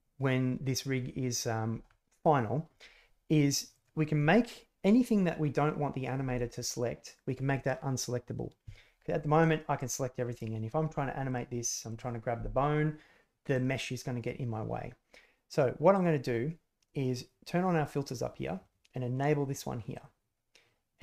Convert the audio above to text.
when this rig is final is we can make anything that we don't want the animator to select, we can make that unselectable. At the moment, I can select everything, and if I'm trying to animate this, I'm trying to grab the bone, the mesh is going to get in my way. So what I'm going to do is turn on our filters up here and enable this one here.